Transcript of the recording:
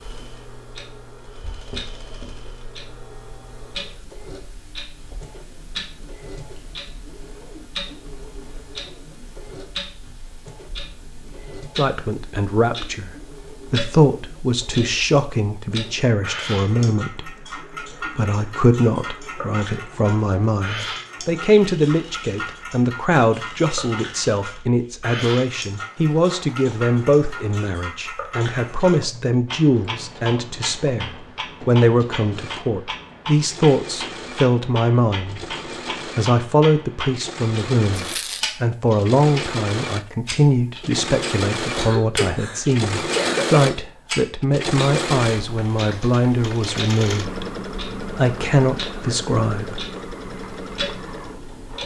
Excitement and rapture. The thought was too shocking to be cherished for a moment, but I could not drive it from my mind. They came to the Lich Gate, and the crowd jostled itself in its admiration. He was to give them both in marriage, and had promised them jewels and to spare when they were come to court. These thoughts filled my mind as I followed the priest from the room, and for a long time I continued to speculate upon what I had seen. Sight that met my eyes when my blinder was removed, I cannot describe.